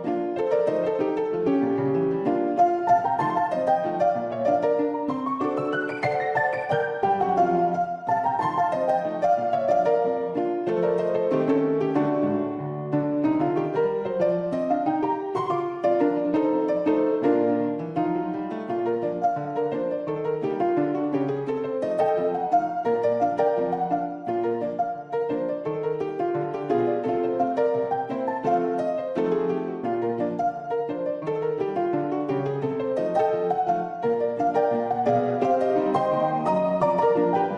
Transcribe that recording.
(no speech)